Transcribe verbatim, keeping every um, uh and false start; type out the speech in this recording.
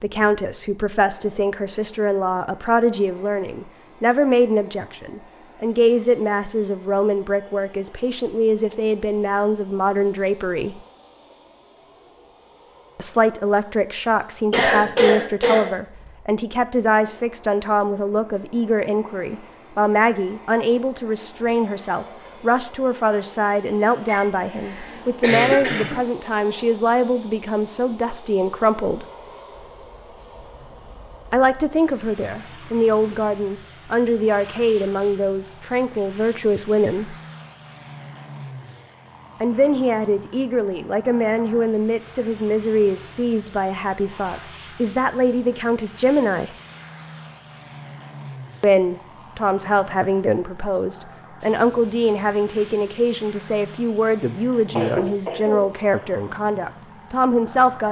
The Countess, who professed to think her sister-in-law a prodigy of learning, never made an objection, and gazed at masses of Roman brickwork as patiently as if they had been mounds of modern drapery. A slight electric shock seemed to pass through Mister Tulliver, and he kept his eyes fixed on Tom with a look of eager inquiry, while Maggie, unable to restrain herself, rushed to her father's side and knelt down by him. With the manners of the present time, she is liable to become so dusty and crumpled. I like to think of her there, in the old garden, under the arcade among those tranquil, virtuous women. And then he added, eagerly, like a man who in the midst of his misery is seized by a happy thought, "Is that lady the Countess Gemini?" When, Tom's health having been proposed, and Uncle Dean having taken occasion to say a few words of eulogy on his general character and conduct, Tom himself got